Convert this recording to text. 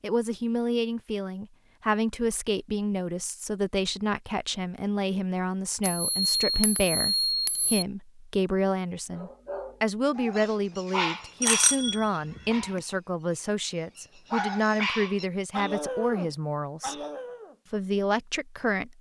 It was a humiliating feeling, having to escape being noticed so that they should not catch him and lay him there on the snow and strip him bare. Him, Gabriel Anderson. As will be readily believed, he was soon drawn into a circle of associates who did not improve either his habits or his morals. Of the electric current